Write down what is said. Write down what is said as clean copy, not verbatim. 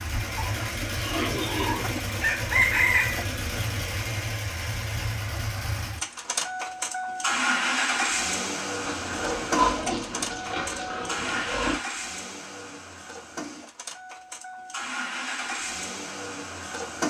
(no speech)